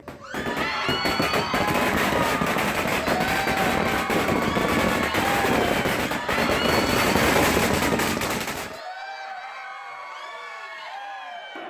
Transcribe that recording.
(no speech)